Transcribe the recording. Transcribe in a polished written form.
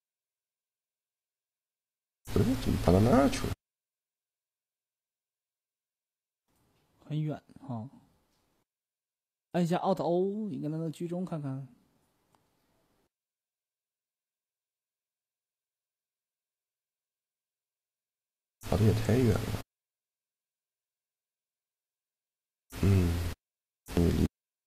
把它拿出来。很远啊！按一下 Alt O， 应该能居中看看。跑的也太远了。